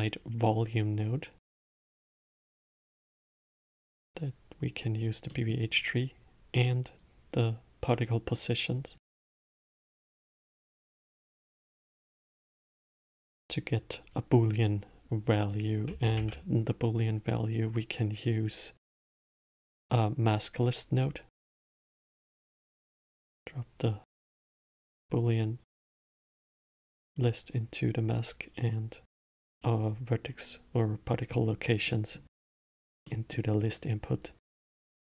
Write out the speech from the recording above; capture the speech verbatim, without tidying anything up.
volume node that we can use the B B H tree and the particle positions to get a Boolean value, and in the Boolean value we can use a mask list node. Drop the Boolean list into the mask and uh, vertex or particle locations into the list input.